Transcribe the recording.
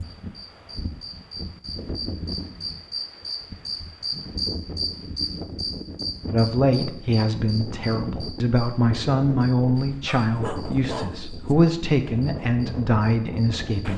But of late he has been terrible. It's about my son, my only child, Eustace, who was taken and died in escaping.